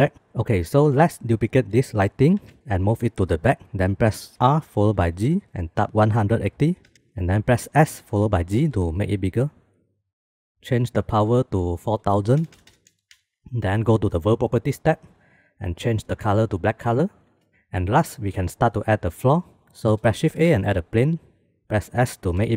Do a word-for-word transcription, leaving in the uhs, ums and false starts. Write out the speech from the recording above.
back. Okay, so let's duplicate this lighting and move it to the back. Then press R followed by G and tap one hundred eighty. And then press S followed by G to make it bigger. Change the power to four thousand. Then go to the World Properties tab and change the color to black color. And last, we can start to add the floor. So press Shift A and add a plane. Press S to make it